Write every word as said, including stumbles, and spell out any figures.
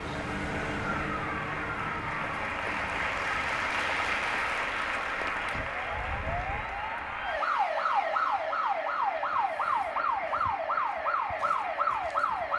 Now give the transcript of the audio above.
(no speech)